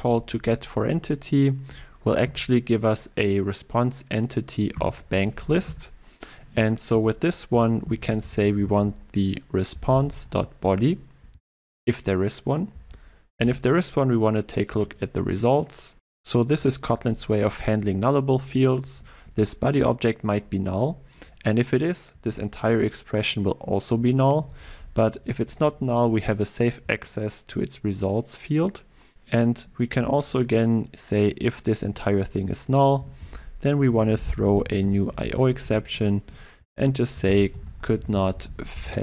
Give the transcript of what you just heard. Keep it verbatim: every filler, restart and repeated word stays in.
called toGetForEntity will actually give us a response entity of bank list. And so with this one, we can say we want the response.body, if there is one. And if there is one, we want to take a look at the results. So this is Kotlin's way of handling nullable fields. This body object might be null. And if it is, this entire expression will also be null. But if it's not null, we have a safe access to its results field. And we can also again say if this entire thing is null, then we want to throw a new I O exception and just say could not fetch